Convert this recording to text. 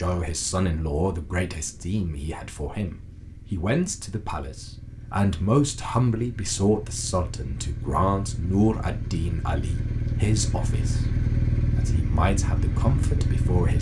show his son-in-law the great esteem he had for him, he went to the palace and most humbly besought the Sultan to grant Nur ad-Din Ali his office, that he might have the comfort before his